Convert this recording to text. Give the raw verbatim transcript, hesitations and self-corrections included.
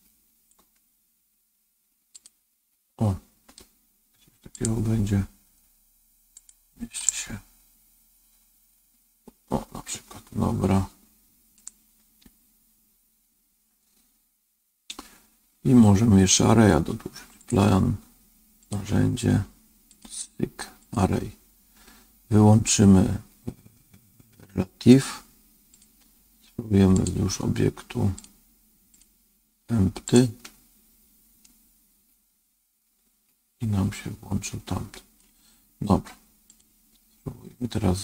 O, takiego będzie, mieści się, o, na przykład, dobra. I możemy jeszcze arraya dodłużyć. Plan, narzędzie, stick, array. Wyłączymy relative. Spróbujemy już obiektu empty. I nam się włączył tamten. Dobra. Spróbujmy teraz